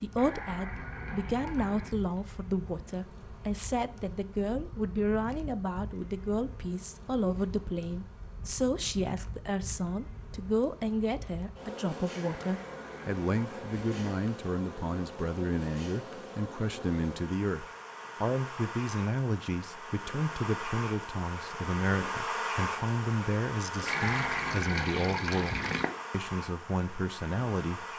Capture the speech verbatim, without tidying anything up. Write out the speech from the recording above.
The old hag began now to long for the water, and said that the girl would be running about with the gold piece all over the plain. So she asked her son to go and get her a drop of water. At length the good mind turned upon his brother in anger, and crushed him into the earth. Armed with these analogies, we turn to the primitive tongues of America, and find them there as distinct as in the Old World. Nations of one personality